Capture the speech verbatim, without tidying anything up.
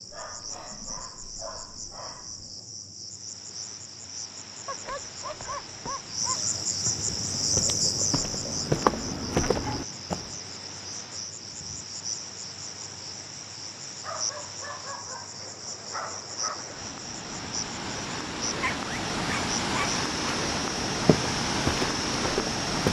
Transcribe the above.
(no speech)